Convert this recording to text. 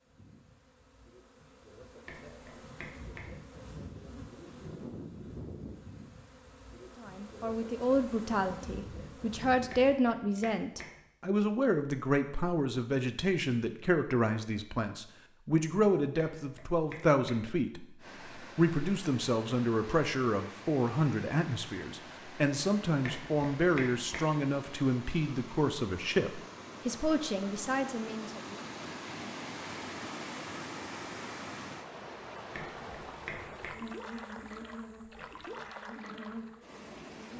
Time, or with the old brutality, which Herd dared not resent. I was aware of the great powers of vegetation that characterize these plants, which grow at a depth of 12,000 feet, reproduce themselves under a pressure of 400 atmospheres, and sometimes form barriers strong enough to impede the course of a ship. His poaching, besides a means of